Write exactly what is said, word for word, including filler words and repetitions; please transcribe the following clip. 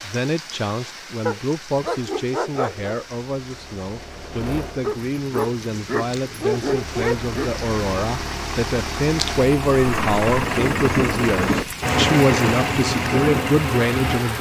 Then it chanced, when Blue Fox is chasing a hare over the snow, beneath the green rose and violet dancing flames of the aurora, that a thin quavering howl came to his ears, which was enough to secure a good drainage and